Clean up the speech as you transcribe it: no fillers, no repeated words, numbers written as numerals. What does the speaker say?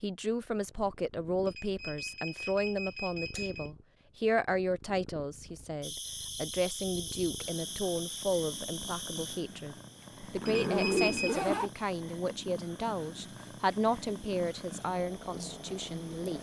He drew from his pocket a roll of papers, and throwing them upon the table, "Here are your titles," he said, addressing the Duke in a tone full of implacable hatred. The great excesses of every kind in which he had indulged had not impaired his iron constitution in the least.